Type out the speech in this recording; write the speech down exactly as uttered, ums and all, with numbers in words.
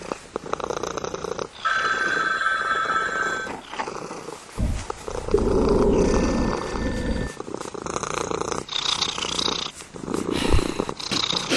(no speech)